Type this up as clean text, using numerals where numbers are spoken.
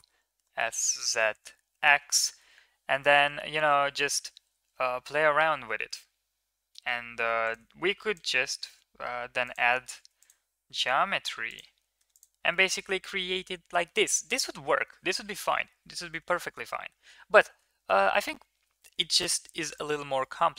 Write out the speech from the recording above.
SZX, and then, you know, just play around with it. And we could just then add geometry and basically create it like this. This would work. This would be fine. This would be perfectly fine. But I think it just is a little more complex.